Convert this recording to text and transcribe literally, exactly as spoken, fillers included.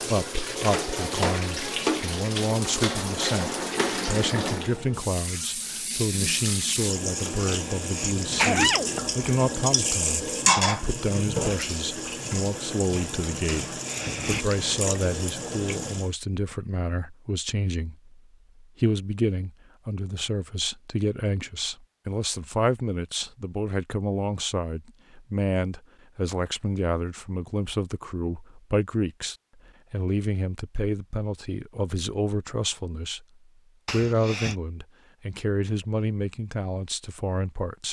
Up, up they climbed, in one long sweeping descent, passing through drifting clouds, till the machine soared like a bird above the blue sea. Like an automaton, John put down his brushes and walked slowly to the gate. But Bryce saw that his cool, almost indifferent manner was changing. He was beginning, under the surface, to get anxious. In less than five minutes, the boat had come alongside, manned, as Lexman gathered from a glimpse of the crew, by Greeks, and leaving him to pay the penalty of his over-trustfulness, cleared out of England, and carried his money-making talents to foreign parts.